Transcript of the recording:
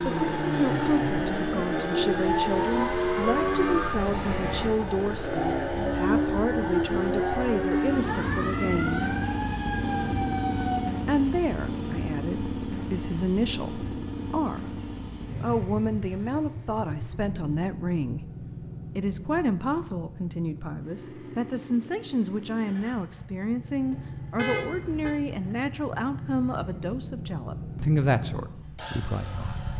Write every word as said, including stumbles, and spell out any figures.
But this was no comfort to the gaunt and shivering children, left to themselves on the chill doorstep, half-heartedly trying to play their innocent little games. And there, I added, is his initial, R. Oh, woman, the amount of thought I spent on that ring. It is quite impossible, continued Pybus, that the sensations which I am now experiencing are the ordinary and natural outcome of a dose of jalap. Nothing of that sort, replied Paul.